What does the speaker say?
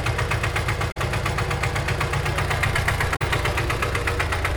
(no speech)